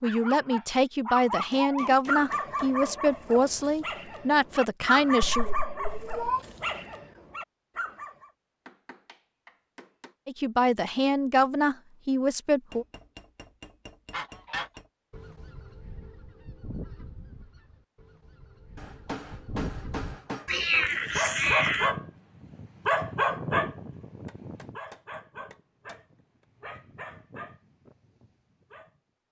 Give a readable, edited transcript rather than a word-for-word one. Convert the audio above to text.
"Will you let me take you by the hand, Governor?" he whispered hoarsely. "Not for the kindness you... Take you by the hand, Governor?" he whispered.